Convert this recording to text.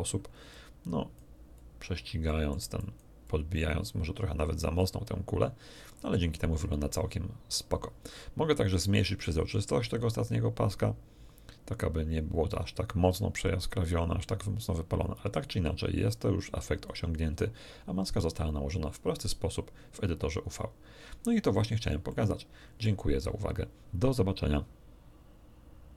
sposób, no, prześcigając podbijając może trochę nawet za mocną tę kulę, ale dzięki temu wygląda całkiem spoko. Mogę także zmniejszyć przezroczystość tego ostatniego paska, tak aby nie było to aż tak mocno przejaskrawione, aż tak mocno wypalone, ale tak czy inaczej jest to już efekt osiągnięty, a maska została nałożona w prosty sposób w edytorze UV. No i to właśnie chciałem pokazać. Dziękuję za uwagę. Do zobaczenia.